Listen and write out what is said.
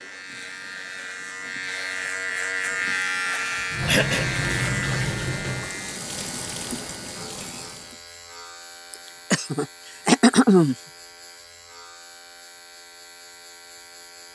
(no speech)